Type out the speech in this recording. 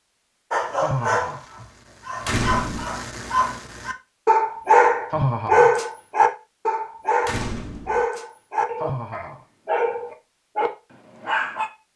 (no speech)